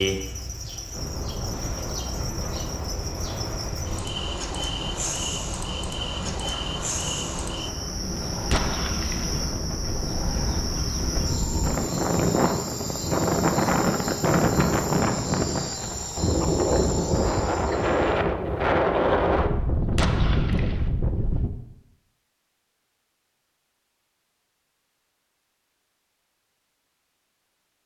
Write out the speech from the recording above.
(no speech)